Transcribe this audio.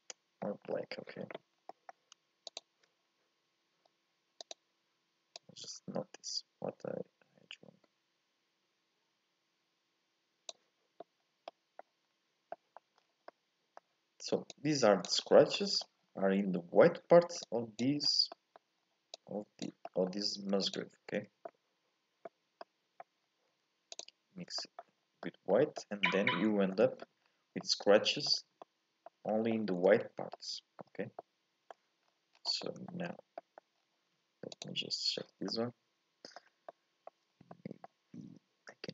Or black, okay. Just notice what I had wrong. So these are the scratches are in the white parts of this Musgrave, okay. Mix it with white and then you end up with scratches only in the white parts, okay. So now let me just check this one. Maybe I can